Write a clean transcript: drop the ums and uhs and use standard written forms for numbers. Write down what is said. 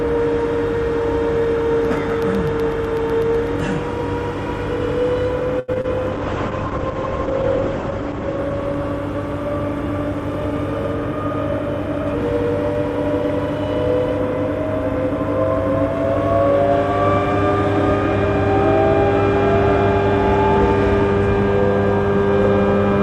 (no speech)